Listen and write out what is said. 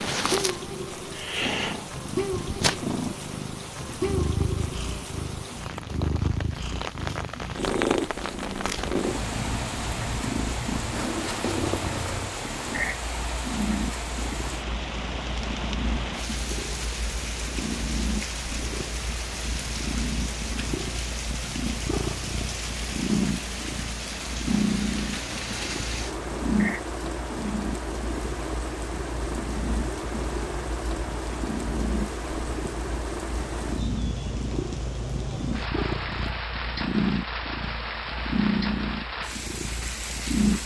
(no speech)